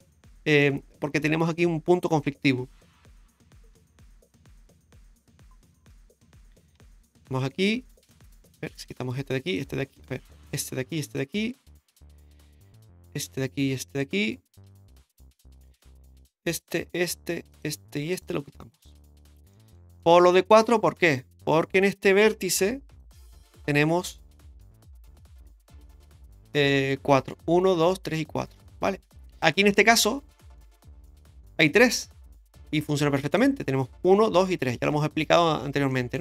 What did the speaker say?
porque tenemos aquí un punto conflictivo. Vamos aquí. A ver, si quitamos este de aquí, este de aquí. A ver, este de aquí, este de aquí. Este de aquí y este de aquí. Este y este lo quitamos. Polo de 4, ¿por qué? Porque en este vértice tenemos 4. 1, 2, 3 y 4. ¿Vale? Aquí en este caso hay 3 y funciona perfectamente. Tenemos 1, 2 y 3. Ya lo hemos explicado anteriormente, ¿no?